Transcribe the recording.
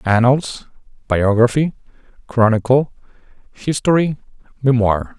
annals, biography, chronicle, history, memoir.